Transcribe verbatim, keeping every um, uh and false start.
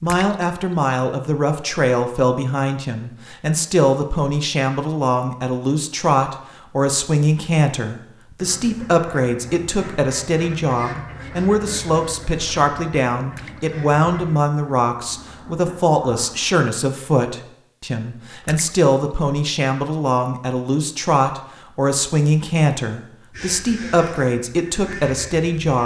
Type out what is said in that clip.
Mile after mile of the rough trail fell behind him, and still the pony shambled along at a loose trot or a swinging canter. The steep upgrades it took at a steady jog, and where the slopes pitched sharply down, it wound among the rocks with a faultless sureness of foot. Him, and still the pony shambled along at a loose trot or a swinging canter. The steep upgrades it took at a steady jog